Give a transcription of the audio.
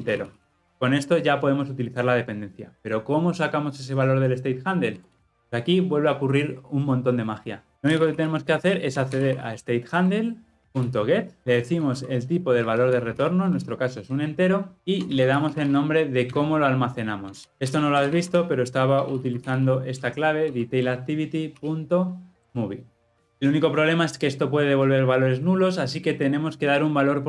0. Con esto ya podemos utilizar la dependencia. Pero ¿cómo sacamos ese valor del state handle? Aquí vuelve a ocurrir un montón de magia. Lo único que tenemos que hacer es acceder a statehandle.get, le decimos el tipo del valor de retorno, en nuestro caso es un entero, y le damos el nombre de cómo lo almacenamos. Esto no lo has visto, pero estaba utilizando esta clave detailActivity.movie. El único problema es que esto puede devolver valores nulos, así que tenemos que dar un valor